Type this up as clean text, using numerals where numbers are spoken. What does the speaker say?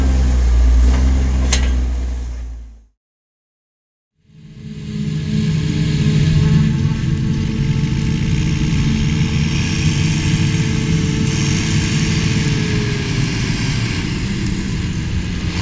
(no speech)